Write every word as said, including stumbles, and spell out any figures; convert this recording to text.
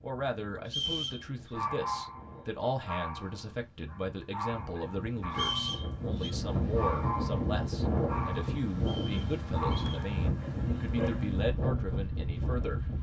Or rather, I suppose the truth was this, that all hands were disaffected by the example of the ringleaders, only some more, some less, and a few, being good fellows in the main, could neither be led nor driven any further.